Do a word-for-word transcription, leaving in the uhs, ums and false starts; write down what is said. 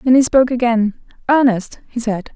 Then he spoke again. "Ernest," he said,